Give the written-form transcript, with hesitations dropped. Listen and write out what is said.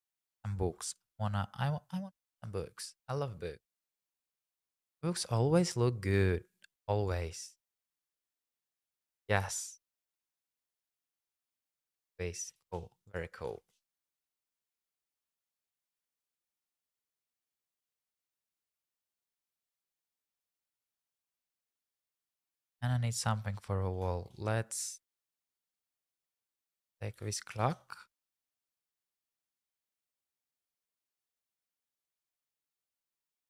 some books. I want some books. I love books. Books always look good. Always. Yes. Always cool. Very cool. And I need something for a wall. Let's take this clock.